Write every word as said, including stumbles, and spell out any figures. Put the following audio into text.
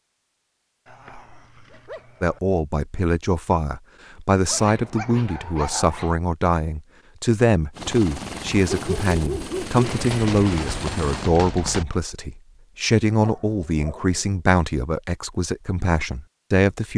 They're all by pillage or fire, by the side of the wounded who are suffering or dying. To them, too, she is a companion, comforting the lowliest with her adorable simplicity, shedding on all the increasing bounty of her exquisite compassion. Day of the